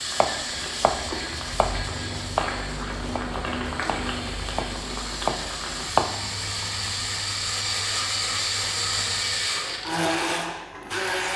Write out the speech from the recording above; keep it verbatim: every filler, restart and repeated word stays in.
(no speech)